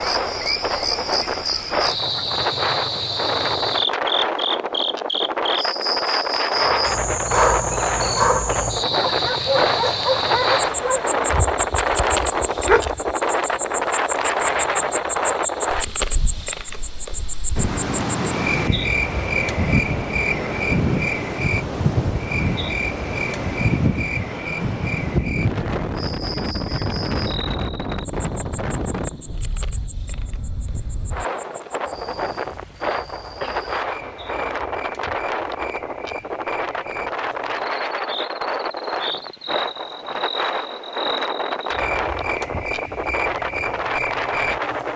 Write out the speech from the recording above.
(no speech)